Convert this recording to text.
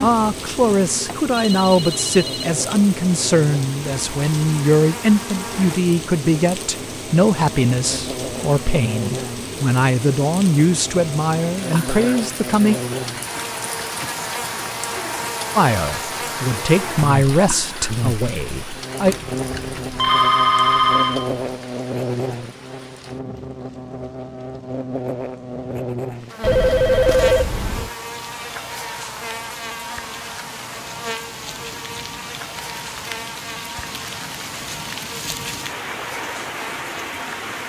Ah, Chloris, could I now but sit as unconcerned as when your infant beauty could beget no happiness or pain, when I the dawn used to admire and praise the coming fire would take my rest away.